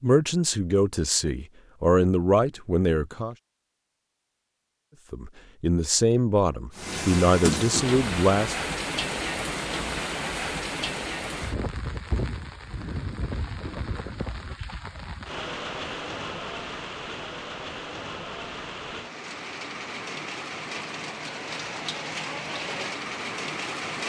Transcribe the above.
Merchants who go to sea are in the right when they are cautious with them in the same bottom, who neither dissolute glass